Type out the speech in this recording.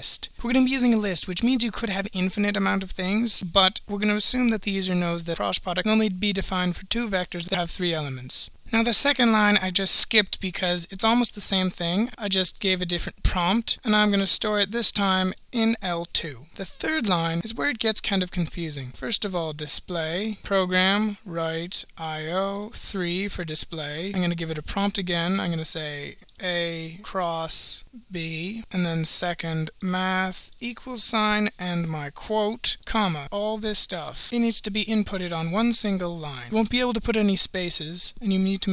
We're going to be using a list, which means you could have infinite amount of things, but we're going to assume that the user knows that cross product can only be defined for 2 vectors that have 3 elements. Now the second line I just skipped because it's almost the same thing. I just gave a different prompt, and I'm going to store it this time in L2. The third line is where it gets kind of confusing. First of all, display, program, write, IO, 3 for display. I'm going to give it a prompt again. I'm going to say A cross B, and then second math equals sign and my quote, comma, all this stuff. It needs to be inputted on one single line. You won't be able to put any spaces, and you need to